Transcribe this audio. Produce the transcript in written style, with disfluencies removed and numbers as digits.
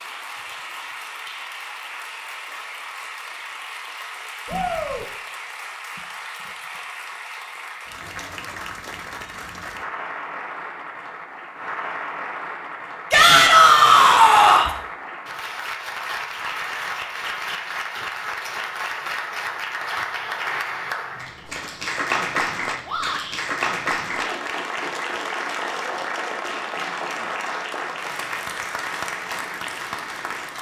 (no speech)